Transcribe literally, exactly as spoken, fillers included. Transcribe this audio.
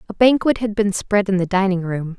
A banquet had been spread in the dining room,